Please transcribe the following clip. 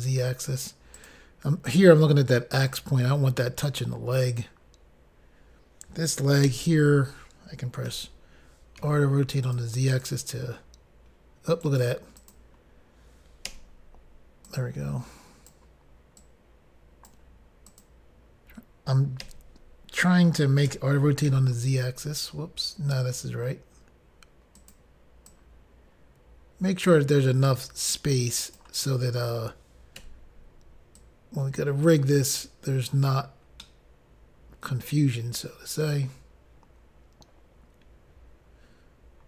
Z-axis. Here I'm looking at that axe point. I don't want that touching the leg. This leg here, I can press R to rotate on the Z-axis to, oh, look at that. There we go. I'm trying to make R to rotate on the Z-axis. Whoops, no, this is right. Make sure that there's enough space so that when we got to rig this, there's not confusion, so to say.